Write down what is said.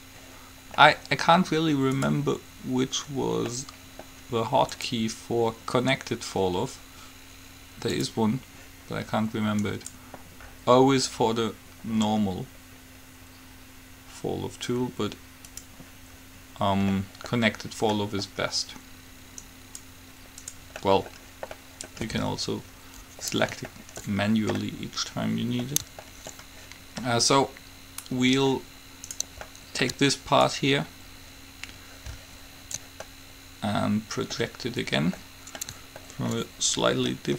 I can't really remember which was the hotkey for connected fall-off. There is one, but I can't remember it. O is for the normal fall-off tool, but connected fall-off is best. Well, you can also select it manually each time you need it. So we'll take this part here and project it again from a slightly